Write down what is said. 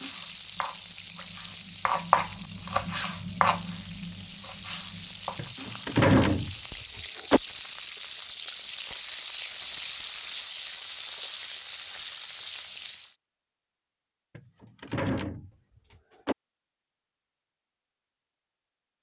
(no speech)